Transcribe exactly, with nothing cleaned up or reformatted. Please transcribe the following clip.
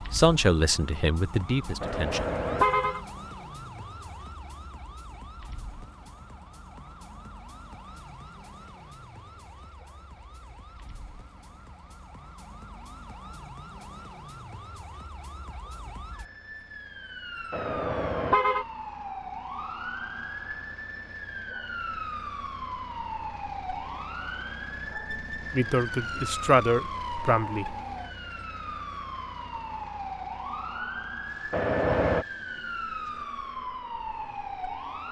Sancho listened to him with the deepest attention. Retorted Strutter promptly.